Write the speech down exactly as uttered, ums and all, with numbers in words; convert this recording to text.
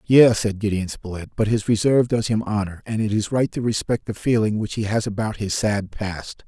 "Yeah," said Gideon Spilett, "but his reserve does him honor, and it is right to respect the feeling which he has about his sad past."